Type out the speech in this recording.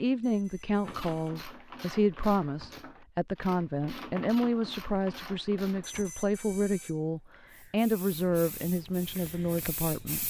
evening the Count called, as he had promised, at the convent, and Emily was surprised to perceive a mixture of playful ridicule and of reserve in his mention of the North apartment.